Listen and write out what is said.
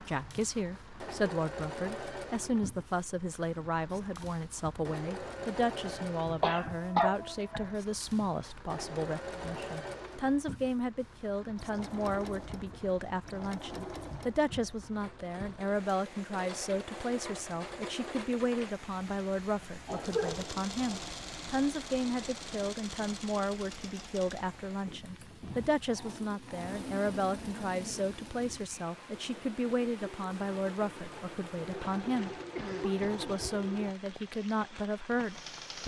"Jack is here," said Lord Rufford. As soon as the fuss of his late arrival had worn itself away, the Duchess knew all about her and vouchsafed to her the smallest possible recognition. Tons of game had been killed, and tons more were to be killed after luncheon. The Duchess was not there, and Arabella contrived so to place herself that she could be waited upon by Lord Rufford, or could wait upon him. Tons of game had been killed, and tons more were to be killed after luncheon. The Duchess was not there, and Arabella contrived so to place herself that she could be waited upon by Lord Rufford, or could wait upon him. Beaters was so near that he could not but have heard.